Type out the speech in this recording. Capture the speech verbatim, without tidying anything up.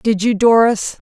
Did you, Doris?